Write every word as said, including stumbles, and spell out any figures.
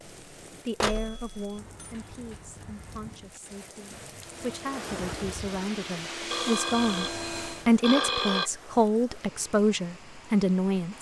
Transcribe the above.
The air of warmth and peace and conscious safety, which had hitherto surrounded her, was gone, and in its place cold, exposure, and annoyance.